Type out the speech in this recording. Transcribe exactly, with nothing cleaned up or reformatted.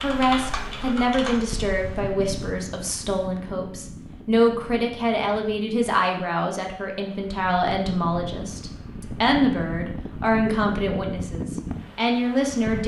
Her rest had never been disturbed by whispers of stolen copes. No critic had elevated his eyebrows at her infantile entomologist. And the bird are incompetent witnesses, and your listener